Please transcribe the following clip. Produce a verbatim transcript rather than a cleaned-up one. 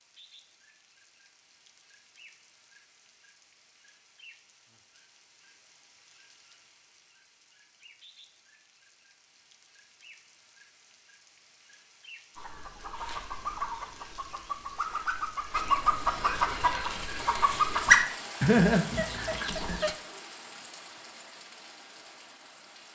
(no speech)